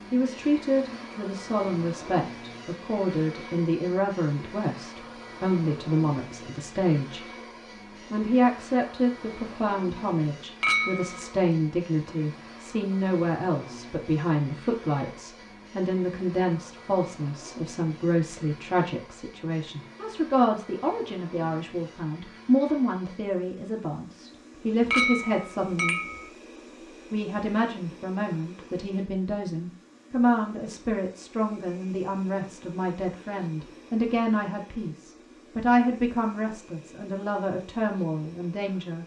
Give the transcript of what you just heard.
He was treated with the solemn respect accorded in the irreverent West only to the monarchs of the stage, and he accepted the profound homage with a sustained dignity seen nowhere else but behind the footlights and in the condensed falseness of some grossly tragic situation. As regards the origin of the Irish wolfhound, more than one theory is advanced. He lifted his head suddenly. We had imagined for a moment that he had been dozing. Command a spirit stronger than the unrest of my dead friend, and again I had peace. But I had become restless and a lover of turmoil and danger,